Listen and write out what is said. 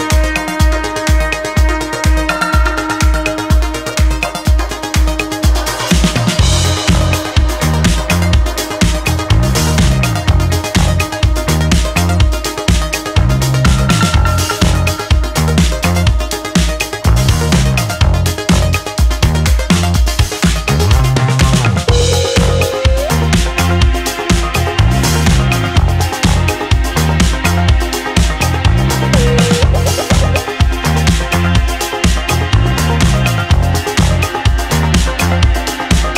(no speech)